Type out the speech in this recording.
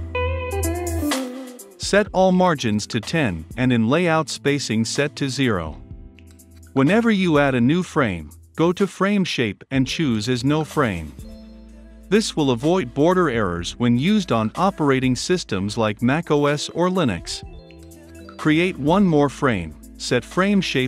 Set all margins to 10 and in layout spacing set to 0. Whenever you add a new frame, go to Frame Shape and choose as No Frame. This will avoid border errors when used on operating systems like macOS or Linux. Create one more frame, set frame shape